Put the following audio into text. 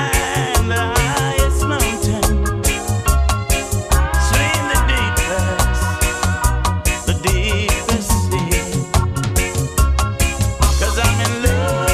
(no speech)